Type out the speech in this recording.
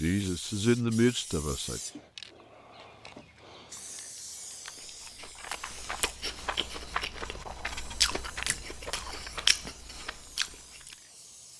Jesus is in the midst of us.